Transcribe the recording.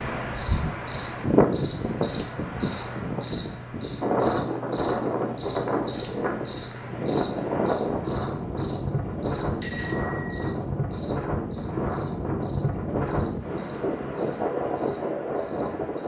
(no speech)